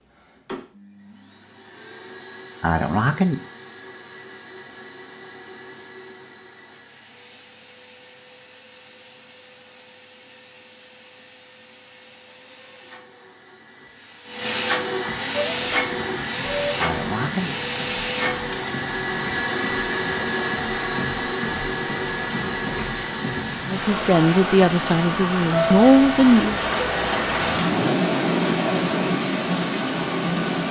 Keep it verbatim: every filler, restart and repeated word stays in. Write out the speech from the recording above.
I don't know, how can... I've been to the other side of the room more than you.